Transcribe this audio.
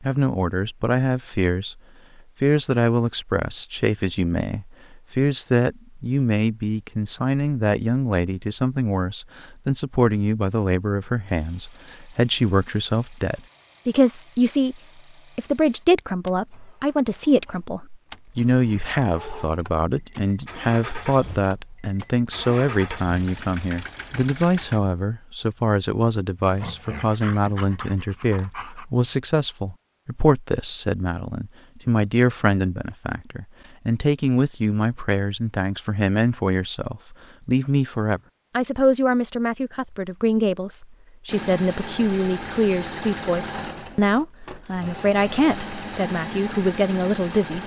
have no orders, but I have fears. Fears that I will express, chafe as you may. Fears that you may be consigning that young lady to something worse than supporting you by the labor of her hands, had she worked herself dead. Because, you see, if the bridge did crumple up, I'd want to see it crumple. You know you have thought about it, and have thought that, and think so every time you come here. The device, however, so far as it was a device for causing Madeline to interfere, was successful. Report this, said Madeline, to my dear friend and benefactor, and taking with you my prayers and thanks for him and for yourself, leave me forever. I suppose you are Mr. Matthew Cuthbert of Green Gables, she said in a peculiarly clear, sweet voice. Now, I'm afraid I can't, said Matthew, who was getting a little dizzy.